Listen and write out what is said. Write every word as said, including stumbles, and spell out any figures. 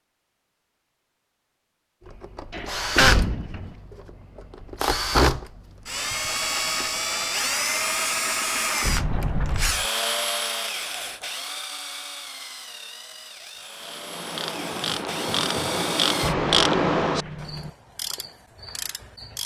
(no speech)